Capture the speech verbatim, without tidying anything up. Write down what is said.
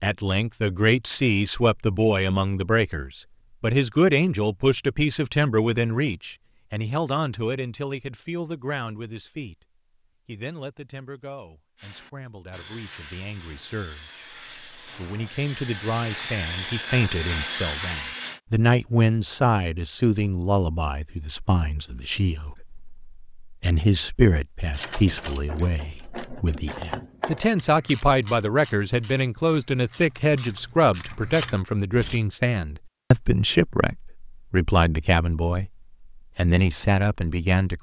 At length a great sea swept the boy among the breakers, but his good angel pushed a piece of timber within reach, and he held on to it until he could feel the ground with his feet. He then let the timber go and scrambled out of reach of the angry surge. But when he came to the dry sand, he fainted and fell down. The night wind sighed a soothing lullaby through the spines of the she-oak, and his spirit passed peacefully away with the ebb. The tents occupied by the wreckers had been enclosed in a thick hedge of scrub to protect them from the drifting sand. "I've been shipwrecked," replied the cabin boy, and then he sat up and began to